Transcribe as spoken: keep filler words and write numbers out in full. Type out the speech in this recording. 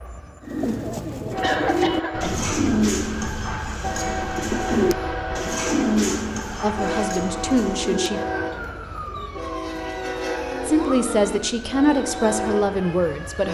Of her husband too, should she? Simply says that she cannot express her love in words, but